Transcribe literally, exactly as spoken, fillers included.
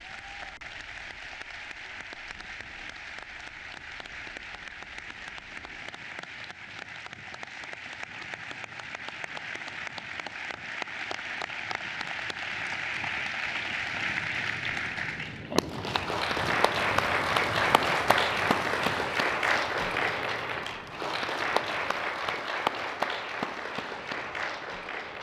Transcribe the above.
(no speech)